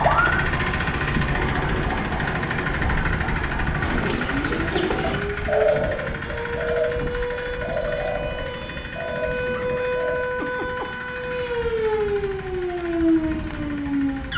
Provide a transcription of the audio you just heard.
(no speech)